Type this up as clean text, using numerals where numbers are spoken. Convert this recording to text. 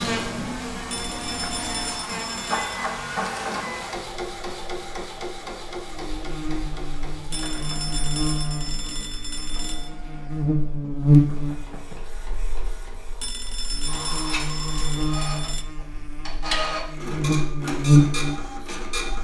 (no speech)